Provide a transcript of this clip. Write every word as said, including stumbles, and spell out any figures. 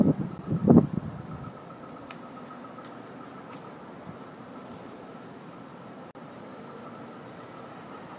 (no speech)